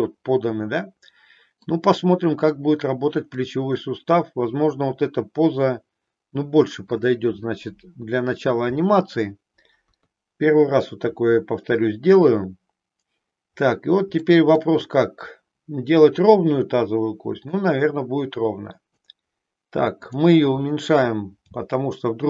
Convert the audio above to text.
вот поданы, да. Ну, посмотрим, как будет работать плечевой сустав. Возможно, вот эта поза, ну, больше подойдет, значит, для начала анимации. Первый раз вот такое, повторюсь, делаю. Так, и вот теперь вопрос, как делать ровную тазовую кость. Ну, наверное, будет ровная. Так, мы ее уменьшаем, потому что вдруг